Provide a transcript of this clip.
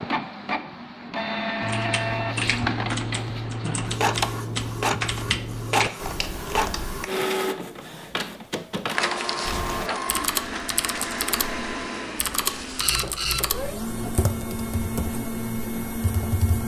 (no speech)